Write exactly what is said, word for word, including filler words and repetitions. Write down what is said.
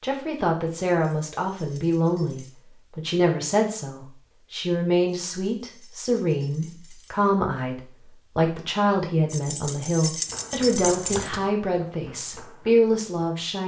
Geoffrey thought that Sarah must often be lonely, but she never said so. She remained sweet, serene, calm-eyed, like the child he had met on the hill, and her delicate, high-bred face, fearless love shining